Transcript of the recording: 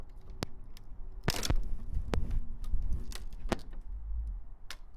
(no speech)